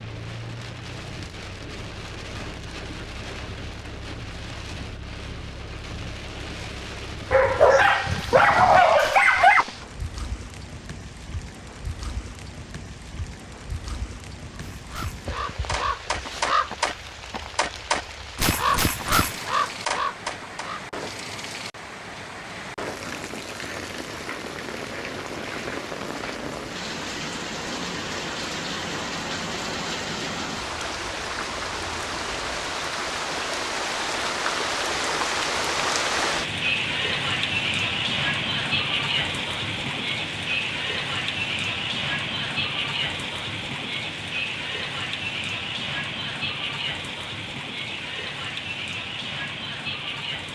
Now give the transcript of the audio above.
(no speech)